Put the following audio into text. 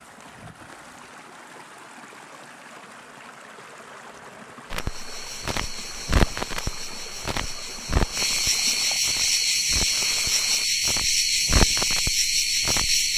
(no speech)